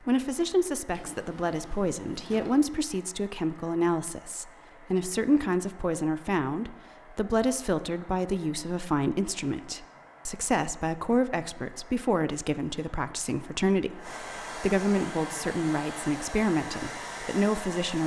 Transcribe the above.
When a physician suspects that the blood is poisoned, he at once proceeds to a chemical analysis, and if certain kinds of poison are found, the blood is filtered by the use of a fine instrument. Success by a corps of experts before it is given to the practicing fraternity. The government holds certain rights in experimenting, but no physician